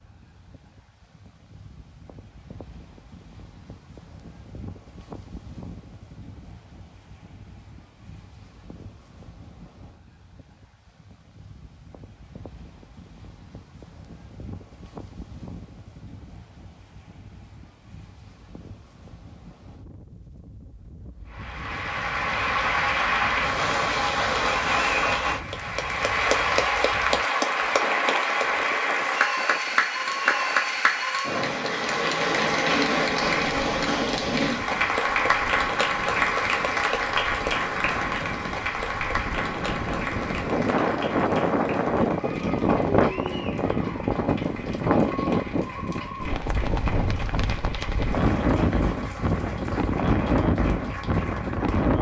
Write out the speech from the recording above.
(no speech)